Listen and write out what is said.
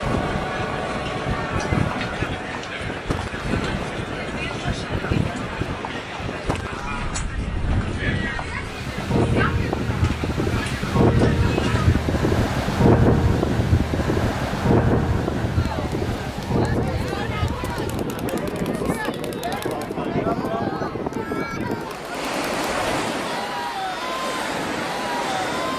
(no speech)